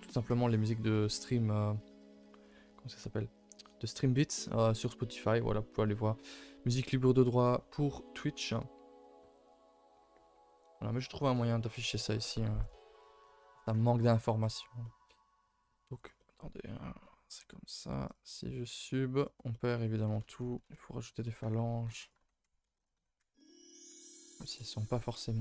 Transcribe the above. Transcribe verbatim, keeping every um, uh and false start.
tout simplement les musiques de stream, euh, comment ça s'appelle, de Stream Beats euh, sur Spotify, voilà, vous pouvez aller voir. Musique libre de droit pour Twitch. Voilà, mais je trouve un moyen d'afficher ça ici. Hein. Ça manque d'informations. Donc, attendez, hein, c'est comme ça. Si je sub, on perd évidemment tout. Il faut rajouter des phalanges. Même si elles sont pas forcément